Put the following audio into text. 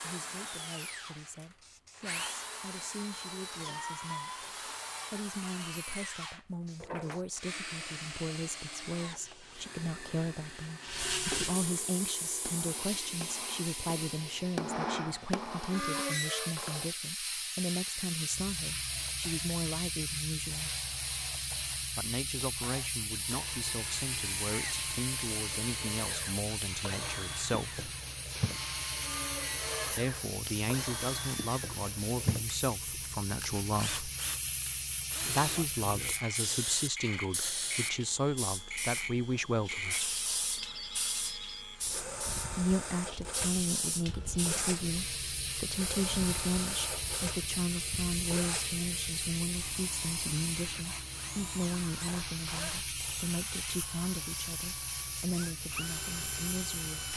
It is late but right, Eddie said. Yes, I'd assume she lived with us as men. Eddie's mind was oppressed at that moment with a worse difficulty than poor Lisbeth's ways. She could not care about them. And to all his anxious, tender questions, she replied with an assurance that she was quite contented and wished nothing different. And the next time he saw her, she was more lively than usual. But nature's operation would not be self-centered were it to tend towards anything else more than to nature itself. Therefore, the angel does not love God more than himself from natural love. That is loved as a subsisting good, which is so loved that we wish well to it. The mere act of telling it would make it seem trivial. The temptation would vanish, as the charm of fond words vanishes when one repeats them to be indifferent. If no one knew anything about it, they might get too fond of each other, and then there could be nothing but the misery of